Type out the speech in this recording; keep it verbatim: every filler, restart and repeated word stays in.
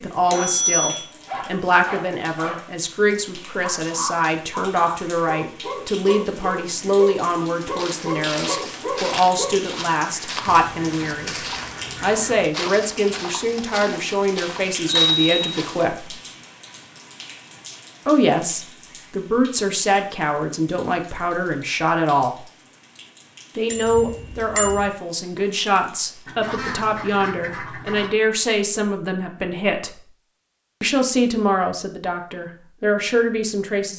All was still, and blacker than ever, as Griggs, with Chris at his side, turned off to the right, to lead the party slowly onward towards the Narrows, where all stood at last, hot and weary. I say, the redskins were soon tired of showing their faces over the edge of the cliff. Oh yes, the brutes are sad cowards and don't like powder and shot at all. They know there are rifles and good shots up at the top yonder, and I dare say some of them have been hit. We shall see tomorrow, said the doctor. There are sure to be some traces